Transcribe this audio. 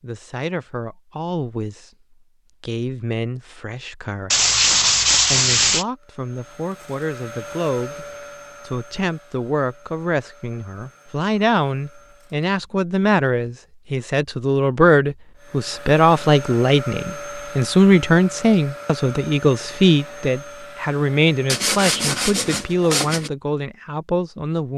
The sight of her always gave men fresh courage, and they flocked from the 4 quarters of the globe to attempt the work of rescuing her. "Fly down and ask what the matter is," he said to the little bird, who sped off like lightning, and soon returned saying, because of the eagle's feet that had remained in its flesh, and put the peel of one of the golden apples on the wound.